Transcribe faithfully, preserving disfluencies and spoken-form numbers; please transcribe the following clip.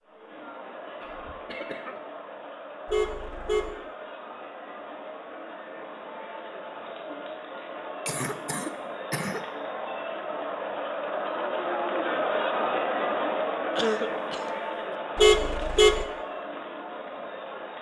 (no speech)